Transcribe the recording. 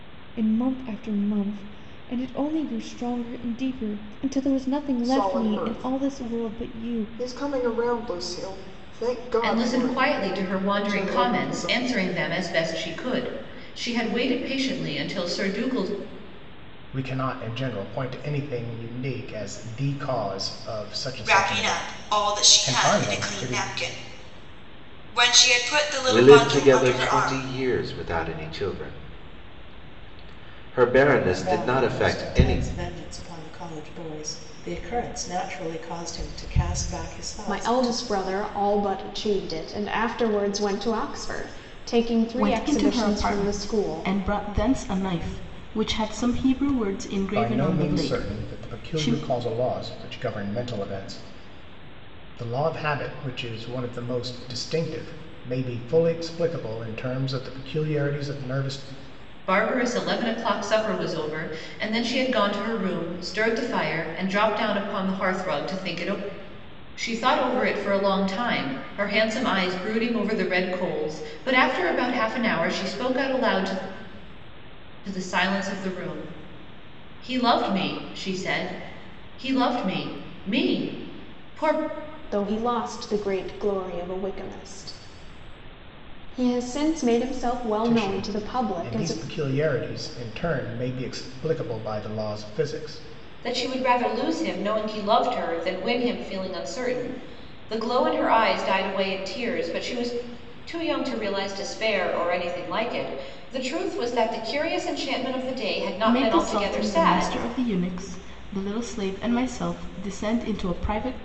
and month after month, and it only grew stronger and deeper until there was nothing left for me in all this world but you. He's coming around, Lucille. Thank God. And listened quietly to her wandering comments, answering them as best she could. She had waited patiently until Sir Dougal... We cannot, in general, point to anything unique as the cause of such and such. Wrapping up all that she had in a clean napkin. When she had put the little bundle under her arm. We lived together 20 years without any children. Her barrenness did not affect any vengeance upon the college boys. The occurrence naturally caused him to cast back his thoughts. My eldest brother all but achieved it, and afterwards went to Oxford, taking 3 exhibitions from the school, and brought thence a knife, which had some Hebrew words engraven on the blade. By no means certain that the peculiar causal laws which govern mental events, the law of habit, which is one of the most distinctive, may be fully explicable in terms of the peculiarities of nervous... Barbara's 11 o'clock supper was over, and then she had gone to her room, stirred the fire, and dropped down upon the hearthrug to think it over. She thought over it for a long time, her handsome eyes brooding over the red coals, but after about half an hour she spoke out aloud to the silence of the room. "He loved me," she said. "He loved me. Me. Poor..." Though he lost the great glory of a Wykamist. He has since made himself well known to the public. And these peculiarities, in turn, may be explicable by the laws of physics. That she would rather lose him knowing he loved her than win him feeling uncertain. The glow in her eyes died away in tears, but she was too young to realize despair or anything like it. The truth was that the curious enchantment of the day had not been altogether sad. The master of the eunuchs, the little slave, and myself descend into a private